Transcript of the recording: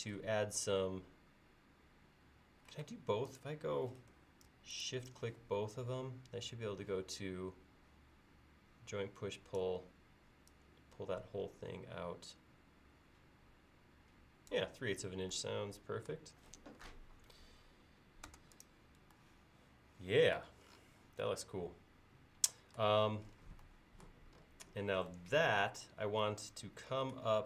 to add some. Can I do both? If I go shift click both of them, I should be able to go to joint push pull, pull that whole thing out. Yeah, 3/8 of an inch sounds perfect. Yeah, that looks cool. And now that I want to come up